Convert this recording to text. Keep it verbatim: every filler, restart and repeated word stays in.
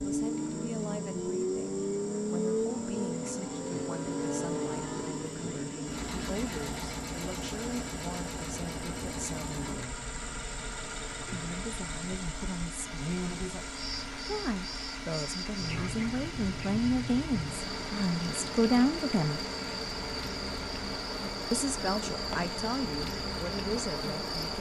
was happy to be alive and breathing, when her whole being seemed to be one with the sunlight, the color, the odors, the luxuriant warmth of Saint Cuthbert's ceremony. When does the Highland put on his sweat? Why? Those are the losing weight and playing their games. I must go down with him. Missus Belcher, I tell you what it is, Edna.